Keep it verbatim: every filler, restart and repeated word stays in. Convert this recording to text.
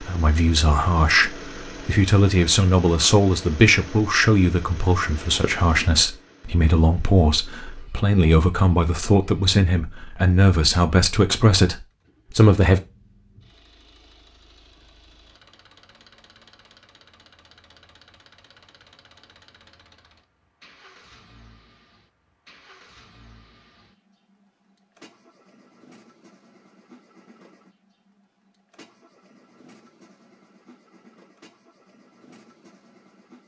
My views are harsh. The futility of so noble a soul as the bishop will show you the compulsion for such harshness." He made a long pause, plainly overcome by the thought that was in him, and nervous how best to express it. Some of the heavy